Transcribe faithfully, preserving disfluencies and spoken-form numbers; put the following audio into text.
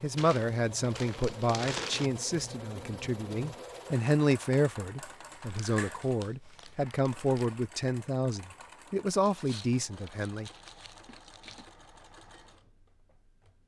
His mother had something put by that she insisted on contributing, and Henley Fairford, of his own accord, had come forward with ten thousand. It was awfully decent of Henley.